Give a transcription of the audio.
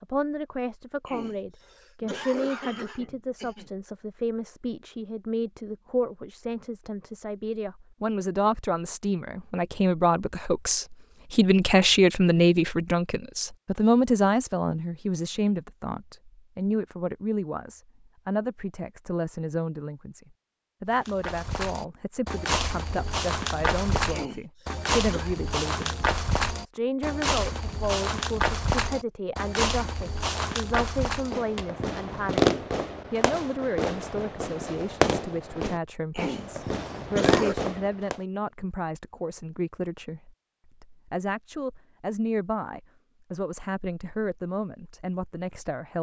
Upon the request of a comrade, Gershuni had repeated the substance of the famous speech he had made to the court which sentenced him to Siberia. One was a doctor on the steamer when I came abroad with the hoax. He'd been cashiered from the Navy for drunkenness. But the moment his eyes fell on her, he was ashamed of the thought, and knew it for what it really was, another pretext to lessen his own delinquency. But that motive, after all, had simply been pumped up to justify his own disloyalty. He never really believed it. Stranger results have followed a course of stupidity and injustice, resulting from blindness and panic. He had no literary or historic associations to which to attach her impressions. Her education had evidently not comprised a course in Greek literature. As actual, as nearby, as what was happening to her at the moment, and what the next hour held